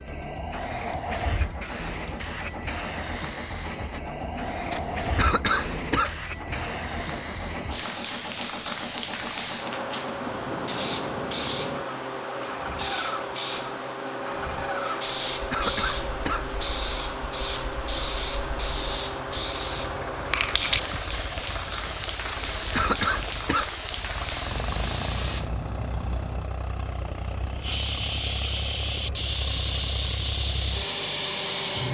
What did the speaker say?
(no speech)